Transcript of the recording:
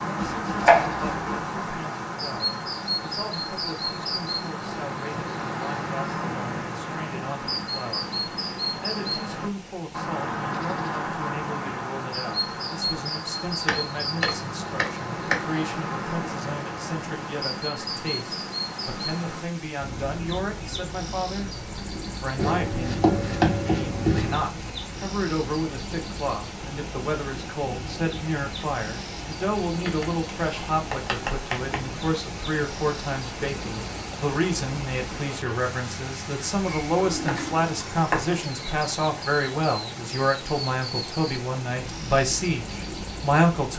We solved a couple of teaching quirks outrageous in a blind basketball and stranded onto the cloud. Add a teaspoonful of salt when warm enough to enable you to roll it out. This was an extensive and magnificent structure, the creation of the prince's own eccentric yet august taste. "But can the thing be undone, Yorick?" said my father. "For in my opinion he cannot. Cover it over with a thick cloth, and if the weather is cold, set it near a fire. The dough will need a little fresh hop liquor put to it in the course of 3 or 4 times baking. The reason, may it please your reverences, that some of the lowest and flattest compositions pass off very well, as Yorick told my uncle Toby one night, by siege. My uncle